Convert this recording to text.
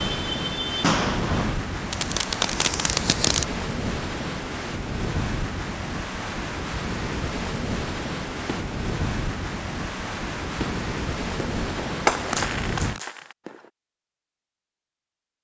(no speech)